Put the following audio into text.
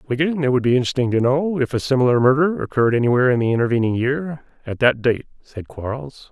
Again, it would be interesting to know if a similar murder occurred anywhere in the intervening year at that date, said Quarles.